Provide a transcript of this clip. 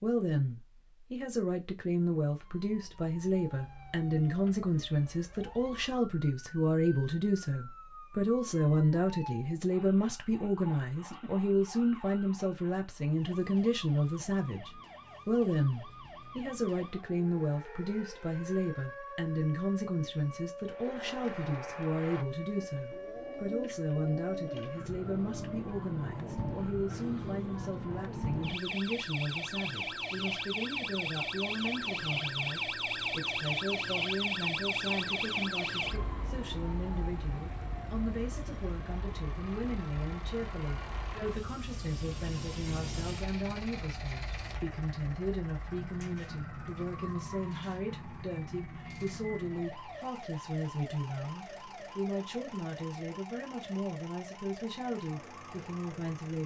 Well then, he has a right to claim the wealth produced by his labour, and in consequence that all shall produce who are able to do so. But also undoubtedly his labour must be organised, or he will soon find himself relapsing into the condition of the savage. Well then, he has a right to claim the wealth produced by his labour, and in consequence that all shall produce who are able to do so. But also undoubtedly his labour must be organised, or he will soon find himself relapsing into the condition of the savage. We must begin to build up the ornamental part of life, its pleasures, bodily and mental, scientific and artistic, social and individual, on the basis of work undertaken willingly and cheerfully, with the consciousness of benefiting ourselves and our neighbours by it. Be contented in a free community, to work in the same hurried, dirty, disorderly, heartless way as we do now. We might shorten our day's labour very much more than I suppose we shall do, taking all kinds of labour